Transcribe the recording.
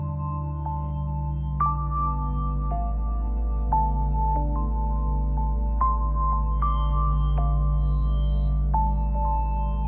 (no speech)